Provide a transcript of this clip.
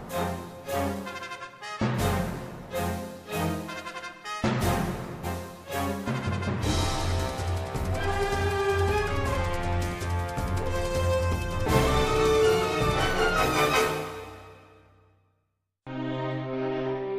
(no speech)